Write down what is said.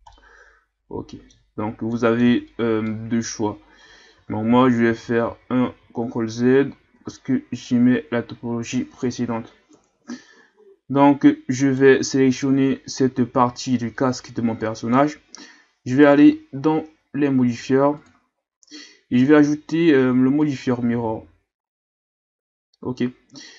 Ok, donc vous avez deux choix. Donc moi je vais faire un CTRL Z parce que j'y mets la topologie précédente. Donc je vais sélectionner cette partie du casque de mon personnage. Je vais aller dans les modifieurs et je vais ajouter le modifieur mirror. Ok,